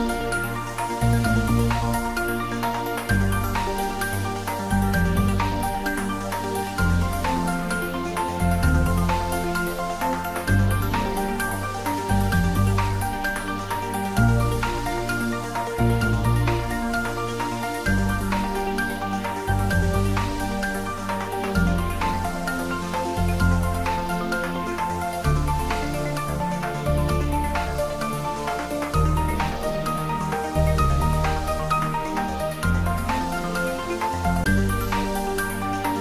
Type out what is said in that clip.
(no speech)